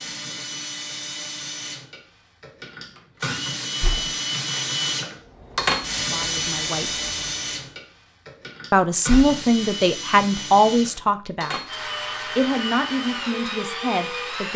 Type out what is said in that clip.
Why is my wife? About a single thing that they hadn't always talked about. It had not even come into his head that